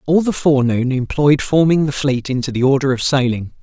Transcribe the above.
All the forenoon employed forming the fleet into the order of sailing.